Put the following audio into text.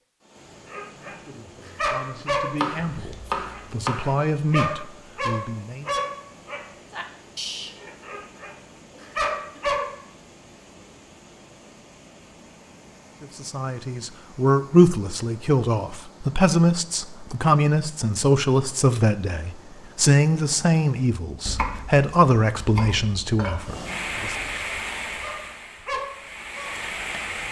Promises to be ample. The supply of meat will be made. Societies were ruthlessly killed off. The pessimists, the communists, and socialists of that day, seeing the same evils, had other explanations to offer.